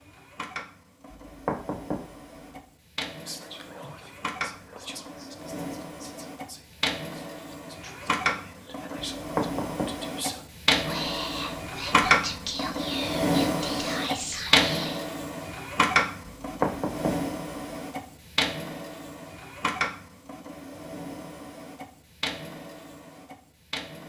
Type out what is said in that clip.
(no speech)